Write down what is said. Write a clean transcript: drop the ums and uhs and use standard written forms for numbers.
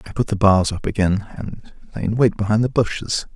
I put the bars up again and lay in wait behind the bushes.